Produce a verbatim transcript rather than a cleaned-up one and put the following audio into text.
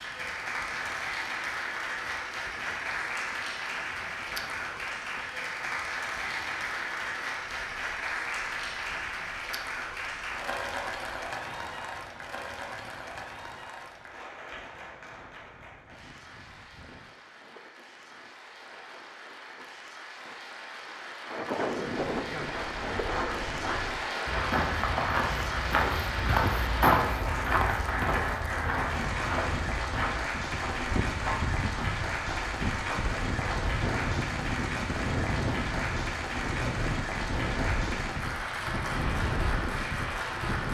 (no speech)